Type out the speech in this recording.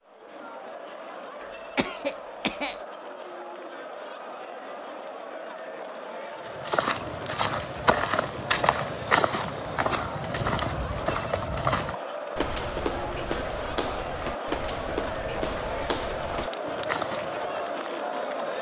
(no speech)